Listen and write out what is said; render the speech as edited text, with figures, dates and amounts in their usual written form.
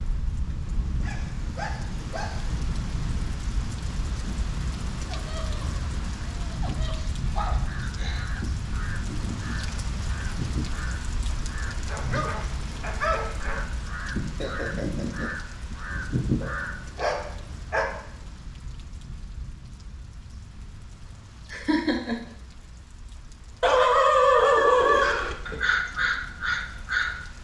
(no speech)